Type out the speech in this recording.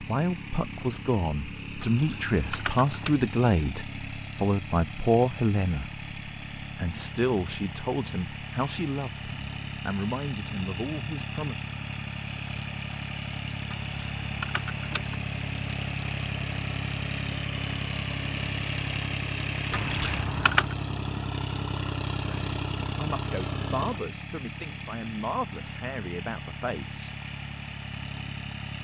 While Puck was gone, Demetrius passed through the glade, followed by poor Helena, and still she told him how she loved him and reminded him of all his promises. I must go to the barber's, for methinks I am marvellous hairy about the face.